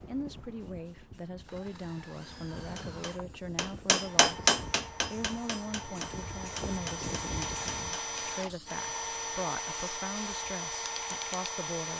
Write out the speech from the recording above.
In this pretty waif that has floated down to us from the wreck of a literature now forever lost, there is more than one point to attract the notice of the Antiquary. Trays of fact brought a profound distress that crossed the border